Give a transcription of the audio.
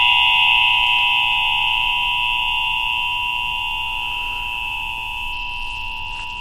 (no speech)